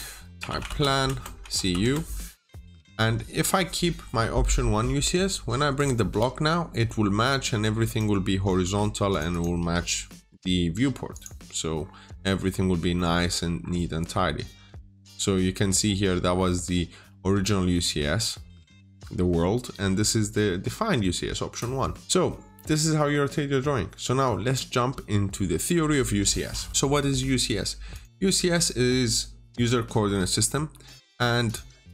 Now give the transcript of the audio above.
type plan CU. And if I keep my option 1 UCS, when I bring the block now, it will match and everything will be horizontal and it will match the viewport. So everything will be nice and neat and tidy. So you can see here that was the original UCS, the world, and this is the defined UCS option 1. So this is how you rotate your drawing. So now let's jump into the theory of UCS. So what is UCS? UCS is user coordinate system, and